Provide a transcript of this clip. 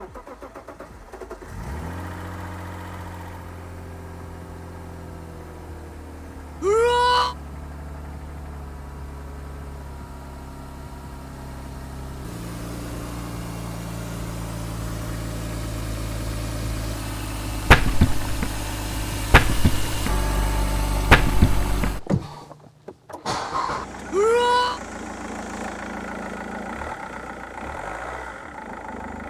(no speech)